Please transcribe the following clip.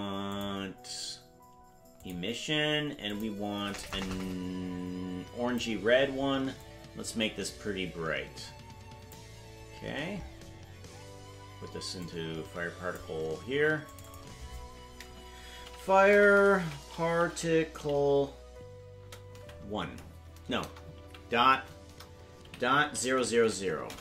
want emission, and we want an orangey red one. Let's make this pretty bright. Okay. Put this into fire particle here. Fire particle 1. No. Dot 000.